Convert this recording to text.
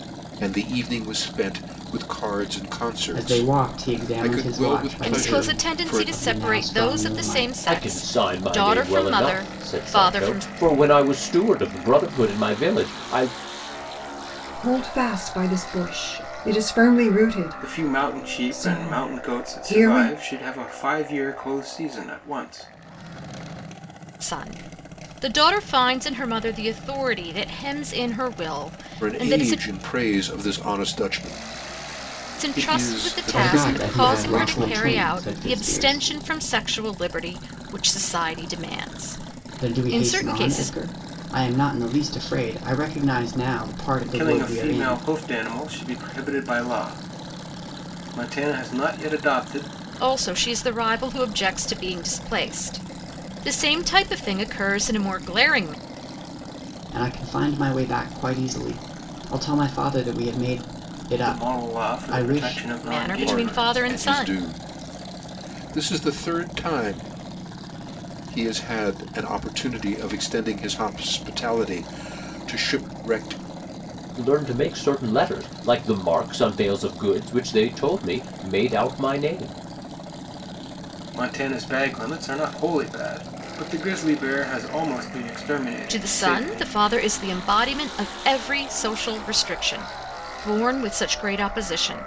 and the evening was spent with cards and concerts. As they walked, he examined his watch. It shows a tendency to separate those of the same sex, daughter from mother, father from... For when I was steward of the Brotherhood in my village, I... Hold fast by this bush. It is firmly rooted. The few mountain sheep and mountain goats that survive should have a 5-year closed season at once. Son. The daughter finds in her mother the authority that hems in her will, for an age in praise of this honest Dutchman. It's entrusted with the task of causing her to carry out the abstention from sexual liberty which society demands. In certain cases, I am not in the least afraid. I recognize now the part of the world we are in. Killing a female hoofed animal should be prohibited by law. Montana has not yet adopted. Also, she is the rival who objects to being displaced. The same type of thing occurs in a more glaring way. And I can find my way back quite easily. I'll tell my father that we have made it up. I wish manner between father and son. This is the 3rd time he has had an opportunity of extending his hospitality to shipwrecked. Learned to make certain letters, like the marks on bales of goods, which they told me made out my name. Montana's bag limits are not wholly bad, but the grizzly bear has almost been exterminated. To the son, the father is the embodiment of every social restriction, born with such great opposition.